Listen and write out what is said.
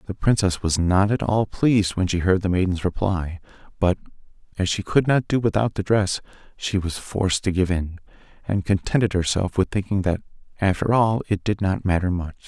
The princess was not at all pleased when she heard the maiden's reply, but, as she could not do without the dress, she was forced to give in, and contented herself with thinking that, after all, it did not matter much.